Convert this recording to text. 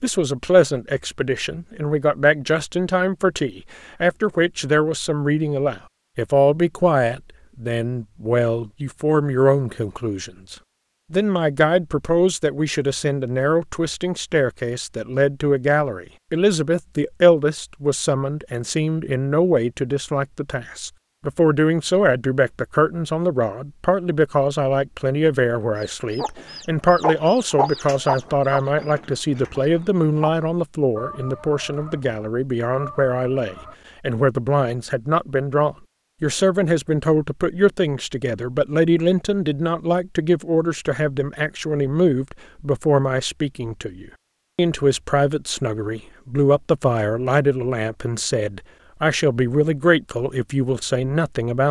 This was a pleasant expedition, and we got back just in time for tea, after which there was some reading aloud. If all be quiet, then, well, you form your own conclusions. Then my guide proposed that we should ascend a narrow, twisting staircase that led to a gallery. Elizabeth, the eldest, was summoned and seemed in no way to dislike the task. Before doing so, I drew back the curtains on the rod, partly because I like plenty of air where I sleep, and partly also because I thought I might like to see the play of the moonlight on the floor in the portion of the gallery beyond where I lay, and where the blinds had not been drawn. Your servant has been told to put your things together, but Lady Linton did not like to give orders to have them actually moved before my speaking to you. Into his private snuggery, blew up the fire, lighted a lamp, and said, "I shall be really grateful if you will say nothing about